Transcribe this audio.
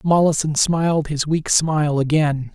Mollison smiled his weak smile again.